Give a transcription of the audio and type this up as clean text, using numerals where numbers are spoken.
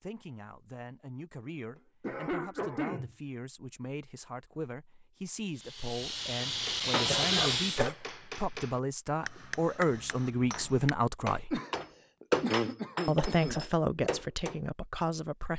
Thinking out, then, a new career, and perhaps to dull the fears which made his heart quiver, he seized a pole, and, when the sands were deeper, propped the ballista, or urged on the Greeks with an outcry. All the thanks a fellow gets for taking up a cause of oppression.